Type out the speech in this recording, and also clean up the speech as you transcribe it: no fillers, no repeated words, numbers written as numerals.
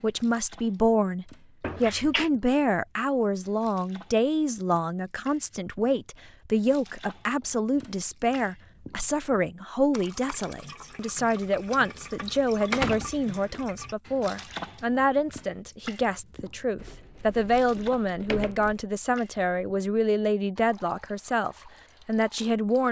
which must be borne. Yet who can bear, hours long, days long, a constant weight, the yoke of absolute despair, a suffering wholly desolate? I decided at once that Joe had never seen Hortense before. On that instant he guessed the truth, that the veiled woman who had gone to the cemetery was really Lady Dedlock herself, and that she had worn